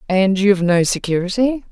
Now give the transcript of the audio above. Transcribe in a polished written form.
And you have no security?